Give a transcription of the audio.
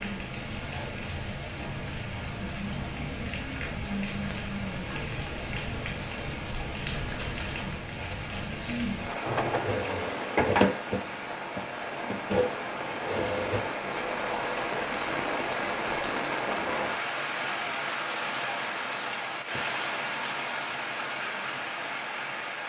(no speech)